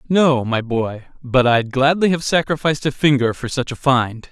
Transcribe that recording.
No, my boy, but I'd gladly have sacrificed a finger for such a find.